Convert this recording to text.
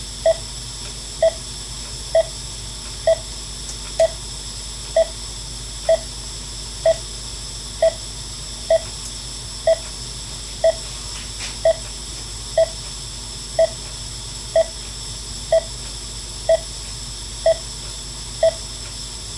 (no speech)